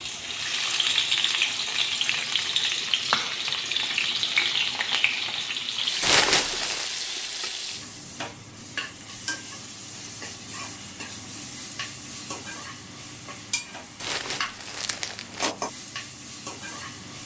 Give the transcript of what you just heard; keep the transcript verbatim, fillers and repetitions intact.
(no speech)